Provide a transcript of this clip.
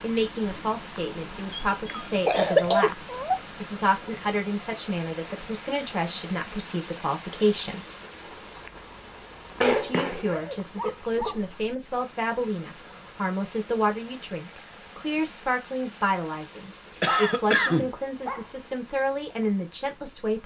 In making a false statement, it was proper to say it over the laugh. This was often uttered in such manner that the person addressed should not perceive the qualification. Flows to you pure, just as it flows from the famous wells of Abilena. Harmless as the water you drink. Clear, sparkling, vitalizing. It flushes and cleanses the system thoroughly and in the gentlest way